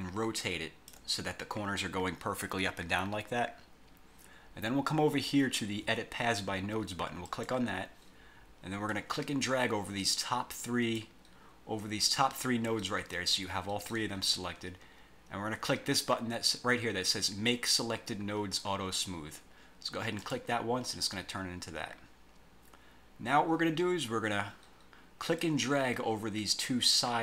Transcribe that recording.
rotate it so that the corners are going perfectly up and down like that. And then we'll come over here to the Edit Paths by Nodes button. We'll click on that, and then we're going to click and drag over these top three nodes right there, so you have all three of them selected. And we're going to click this button that's right here that says Make Selected Nodes Auto Smooth. Let's go ahead and click that once, and it's going to turn it into that. Now what we're going to do is we're going to click and drag over these two side